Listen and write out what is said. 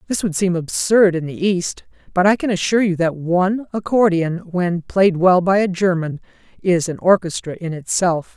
This would seem absurd in the East, but I can assure you that one accordion, when played well by a German, is an orchestra in itself.